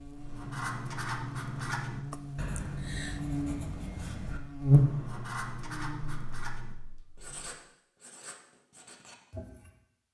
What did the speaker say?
(no speech)